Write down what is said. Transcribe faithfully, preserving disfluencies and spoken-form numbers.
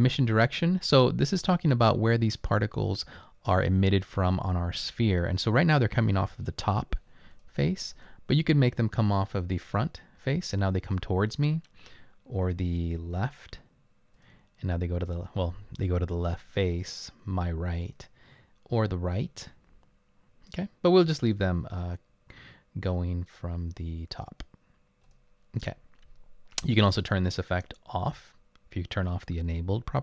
Emission direction. So this is talking about where these particles are emitted from on our sphere. And so right now they're coming off of the top face, but you could make them come off of the front face, and now they come towards me, or the left, and now they go to the, well, they go to the left face, my right, or the right. Okay, but we'll just leave them uh, going from the top. Okay, you can also turn this effect off if you turn off the enabled property.